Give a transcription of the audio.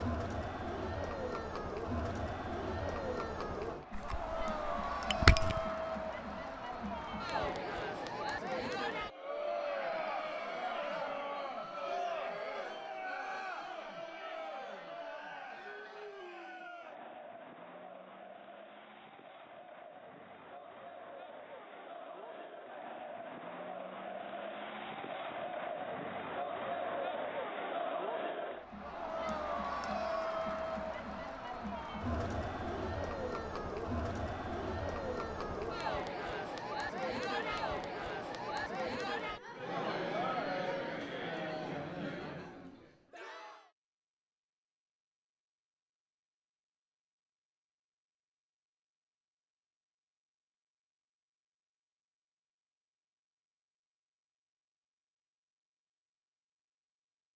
(no speech)